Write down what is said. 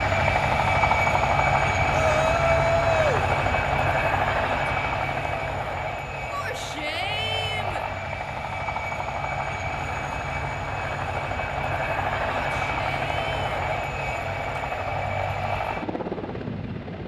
(no speech)